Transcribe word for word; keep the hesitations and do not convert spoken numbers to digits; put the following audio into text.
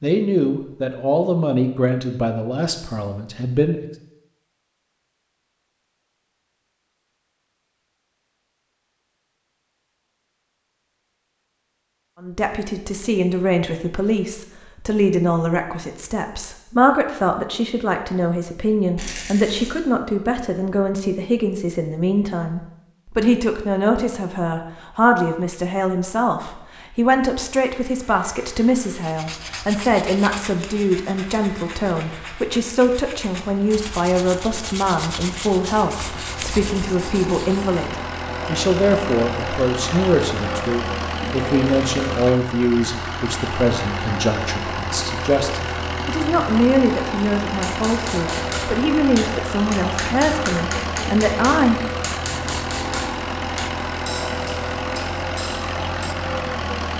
They knew that all the money granted by the last Parliament had been deputed to see and arrange with the police, to lead in all the requisite steps. Margaret felt that she should like to know his opinion, and that she could not do better than go and see the Higginses in the meantime. But he took no notice of her, hardly of Mister Hale himself. He went up straight with his basket to Missus Hale, and said in that subdued and gentle tone which is so touching when used by a robust man in full health, speaking to a feeble invalid, "We shall therefore approach nearer to the truth if we mention all views which the present conjuncture has suggested. It is not merely that he knows of my falsehood, but he believes that someone else cares for me, and that I...